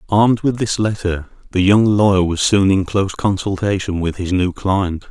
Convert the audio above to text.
Armed with this letter, the young lawyer was soon in close consultation with his new client.